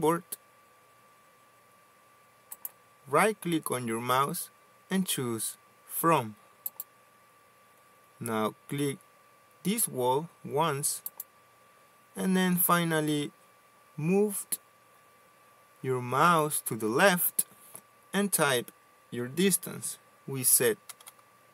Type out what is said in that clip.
keyboard, right-click on your mouse and choose From. Now click this wall once and then finally move your mouse to the left and type your distance. We set